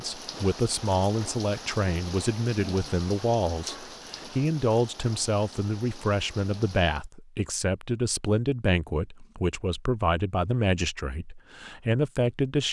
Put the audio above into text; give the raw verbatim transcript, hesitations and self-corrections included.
with a small and select train was admitted within the walls. He indulged himself in the refreshment of the bath, accepted a splendid banquet, which was provided by the magistrate, and affected to